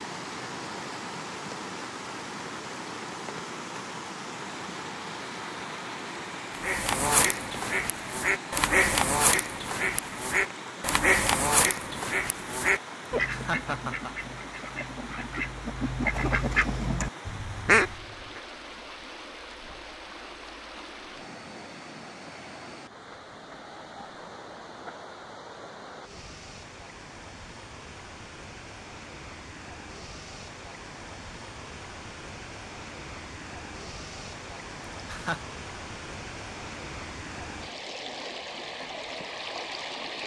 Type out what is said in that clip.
(no speech)